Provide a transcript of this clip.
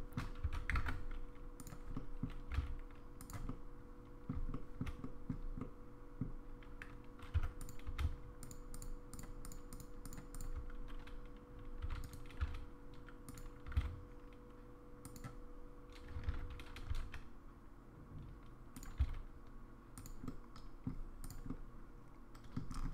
(no speech)